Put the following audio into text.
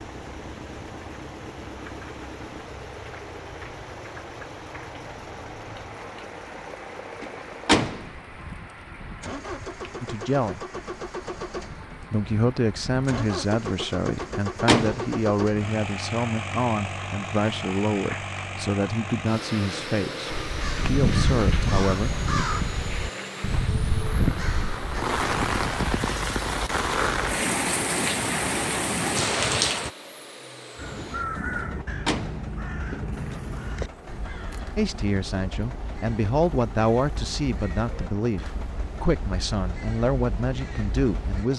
Into jail. Don Quixote examined his adversary and found that he already had his helmet on and visor lowered, so that he could not see his face. He observed, however, "Haste here, Sancho, and behold what thou art to see but not to believe. Quick, my son, and learn what magic can do, and wisdom